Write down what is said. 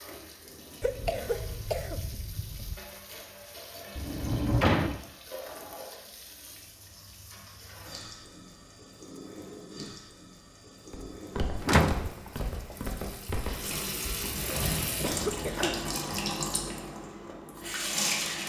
(no speech)